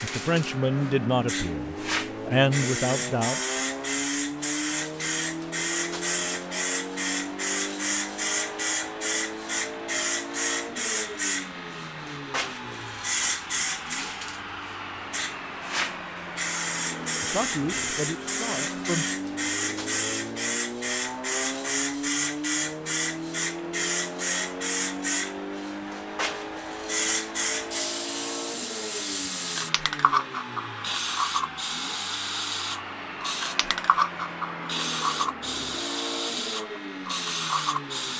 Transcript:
but the Frenchman did not appear, and without doubt thought you that it starts from